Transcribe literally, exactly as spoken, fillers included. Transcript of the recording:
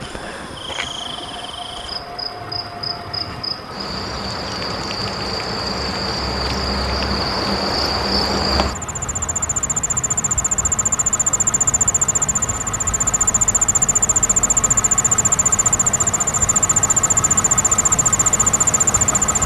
(no speech)